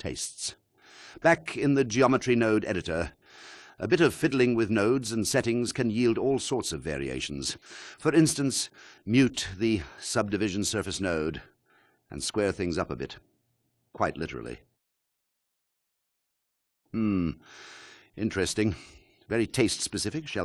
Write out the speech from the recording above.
tastes. Back in the Geometry Node Editor, a bit of fiddling with nodes and settings can yield all sorts of variations. For instance, mute the subdivision surface node and square things up a bit, quite literally. Interesting. Very taste-specific, shall